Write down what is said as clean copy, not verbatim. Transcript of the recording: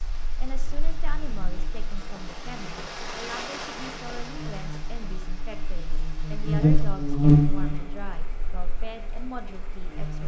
And as soon as the animal is taken from the kennel, the latter should be thoroughly cleansed and disinfected, and the other dogs kept warm and dry, well fed, and moderately exercised.